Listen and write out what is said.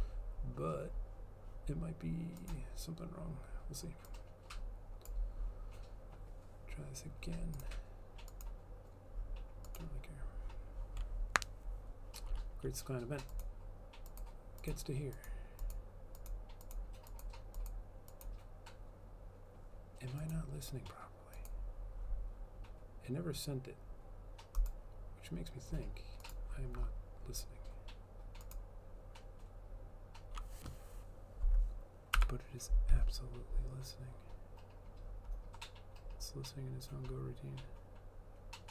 but it might be something wrong. We'll see. Try this again. Don't really care. Creates client event. Gets to here. Am I not listening properly? It never sent it, which makes me think I am not listening. But it is absolutely listening. It's listening in its own go routine.